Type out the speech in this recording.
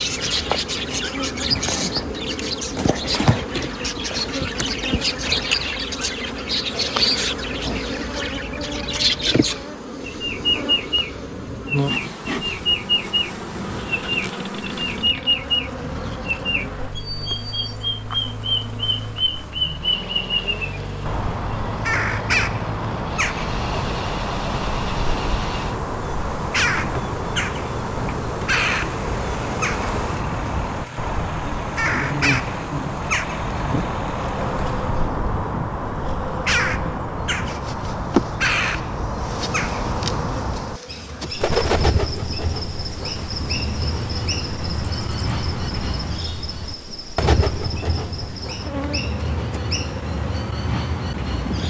(no speech)